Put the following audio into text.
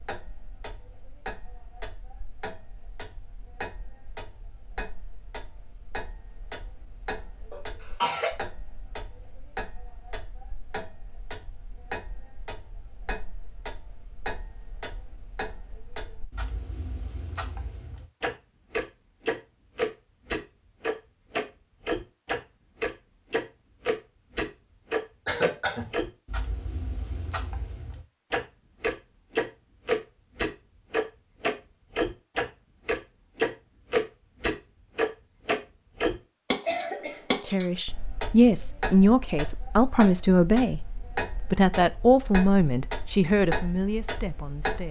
Cherish. Yes, in your case, I'll promise to obey. But at that awful moment, she heard a familiar step on the stairs.